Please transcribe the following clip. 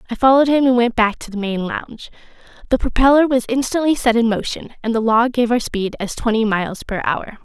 I followed him and went back to the main lounge. The propeller was instantly set in motion, and the log gave our speed as 20 miles per hour.